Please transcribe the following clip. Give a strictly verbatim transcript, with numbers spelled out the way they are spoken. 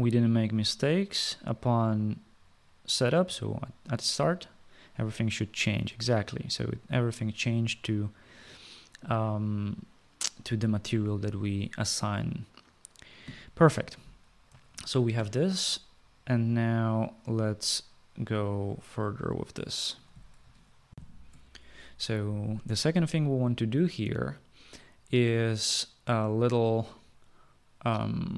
we didn't make mistakes upon setup. So at the start, everything should change exactly. So everything changed to um, to the material that we assign. Perfect. So we have this, and now let's go further with this. So the second thing we want to do here is a little um,